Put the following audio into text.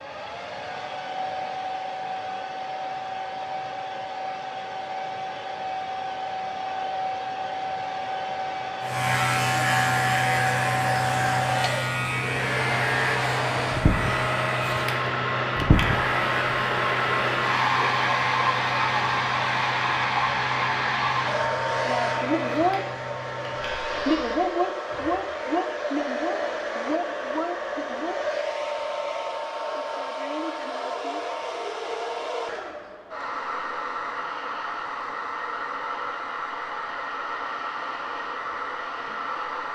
(no speech)